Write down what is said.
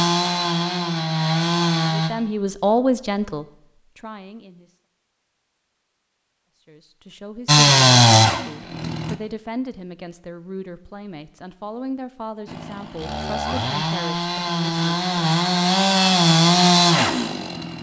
With them he was always gentle, trying in his gestures to show his superiority, for they defended him against their ruder playmates, and following their father's example, trusted and cherished the honesty of